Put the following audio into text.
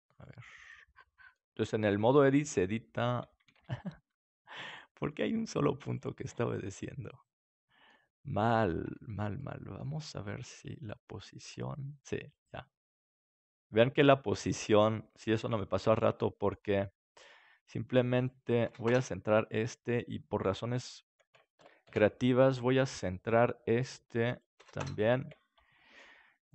A ver. Entonces en el modo edit se edita. Porque hay un solo punto que está obedeciendo. Mal. Vamos a ver si la posición. Sí, ya. Vean que la posición, si eso no me pasó al rato, porque simplemente voy a centrar y por razones creativas voy a centrar también.